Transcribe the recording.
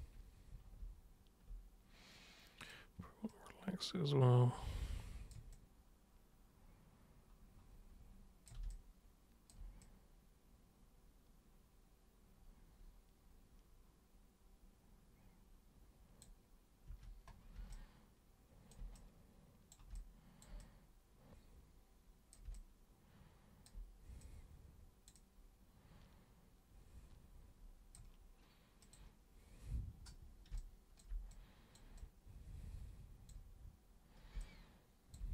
Relax as well.